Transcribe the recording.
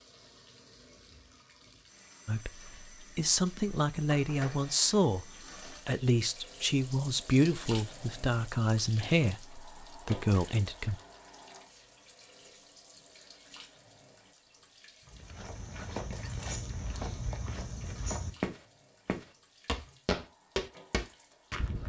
Is something like a lady I once saw. At least, she was beautiful, with dark eyes and hair." The girl entered.